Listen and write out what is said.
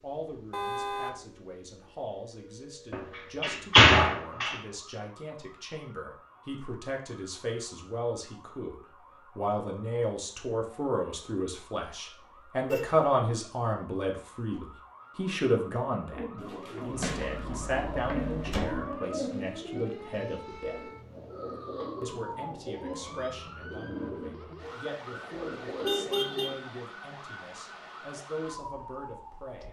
All the rooms, passageways, and halls existed just to conform to this gigantic chamber. He protected his face as well as he could, while the nails tore furrows through his flesh, and the cut on his arm bled freely. He should have gone then. Instead, he sat down in a chair placed next to the head of the bed. His eyes were empty of expression and unmoving, yet were filled with the same negative emptiness as those of a bird of prey.